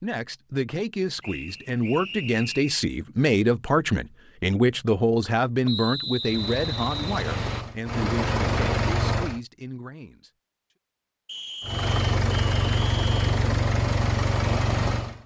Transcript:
Next, the cake is squeezed and worked against a sieve made of parchment, in which the holes have been burnt with a red-hot wire, and the additional cake is squeezed in grains.